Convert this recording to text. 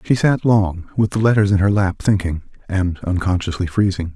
She sat long, with the letters in her lap, thinking, and unconsciously freezing.